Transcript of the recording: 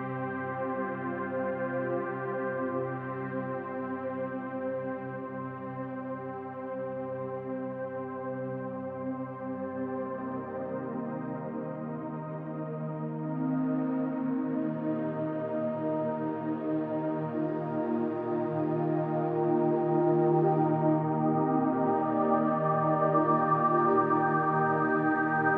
(no speech)